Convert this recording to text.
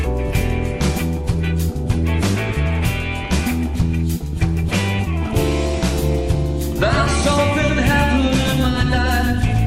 (no speech)